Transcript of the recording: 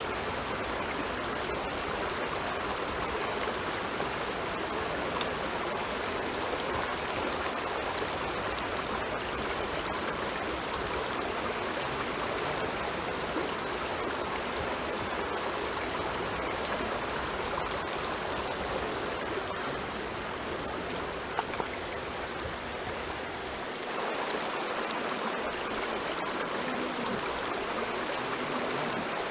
(no speech)